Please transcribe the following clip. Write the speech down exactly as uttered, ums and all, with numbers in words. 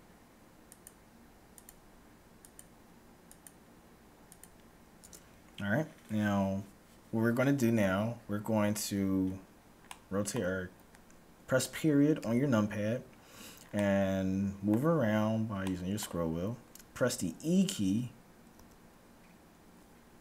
All right, now what we're going to do now, we're going to rotate or press period on your numpad and move around by using your scroll wheel. Press the E key